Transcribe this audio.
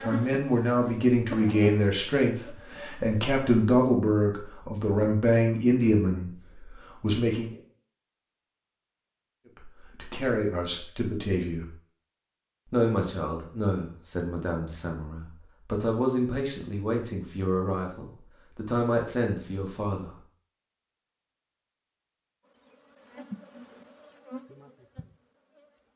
Our men were now beginning to regain their strength, and Captain Doggelberg of the Rembang Indiaman was making to carry us to Batavia. "No, my child, no," said Madame de Saint-Méran, "but I was impatiently waiting for your arrival, that I might send for your father."